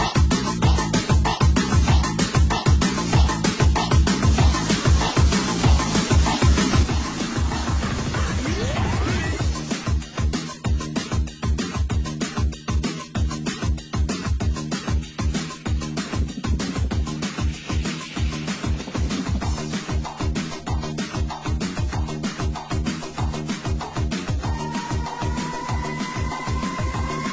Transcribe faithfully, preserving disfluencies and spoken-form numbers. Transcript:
(no speech)